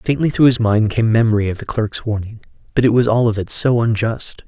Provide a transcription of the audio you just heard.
Faintly through his mind came memory of the clerk's warning, but it was all of it so unjust.